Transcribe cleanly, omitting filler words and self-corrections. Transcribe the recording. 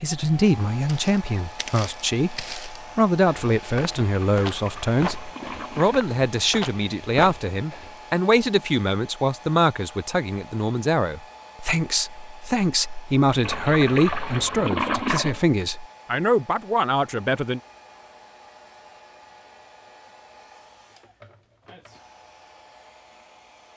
"Is it indeed my young champion?" asked she, rather doubtfully at first, in her low, soft tones. Robin had to shoot immediately after him, and waited a few moments whilst the markers were tugging at the Norman's arrow. "Thanks, thanks," he muttered hurriedly, and strove to kiss her fingers. "I know but one archer better than..."